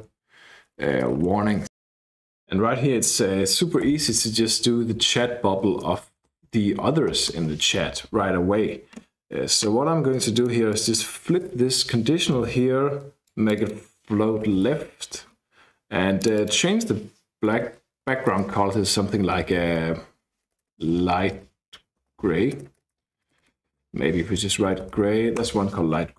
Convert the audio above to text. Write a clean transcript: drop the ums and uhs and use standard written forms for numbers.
warning. And right here, it's super easy to just do the chat bubble of the others in the chat right away. So what I'm going to do here is just flip this conditional here, make it float left, and change the black background color to something like a light gray. Maybe if we just write gray, that's one called light